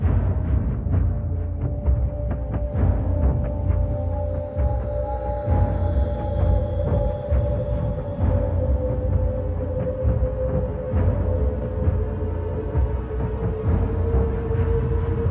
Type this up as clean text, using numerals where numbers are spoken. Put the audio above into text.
(no speech)